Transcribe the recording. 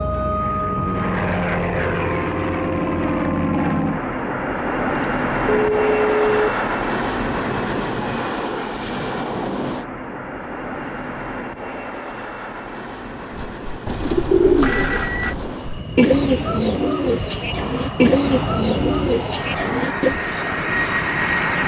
(no speech)